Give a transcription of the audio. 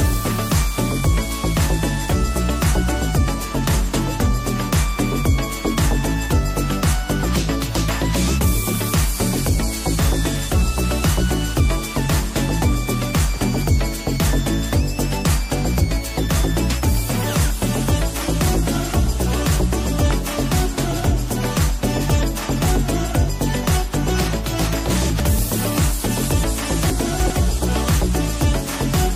(no speech)